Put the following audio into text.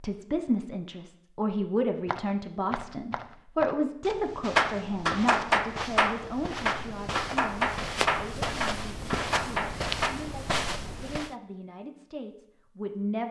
his business interests, or he would have returned to Boston, for it was difficult for him not to declare his own patriotic feelings of the United States would never